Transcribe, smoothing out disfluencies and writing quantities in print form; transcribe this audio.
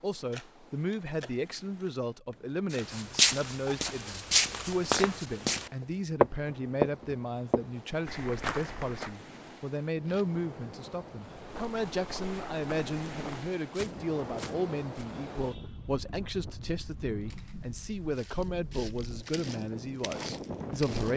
Also, the move had the excellent result of eliminating the snub-nosed Edward, who was sent to bed, and these had apparently made up their minds that neutrality was the best policy, for they made no movement to stop them. Comrade Jackson, I imagine, having heard a great deal about all men being equal, was anxious to test the theory, and see whether Comrade Bill was as good a man as he was. His